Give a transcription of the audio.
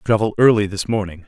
Travel early this morning.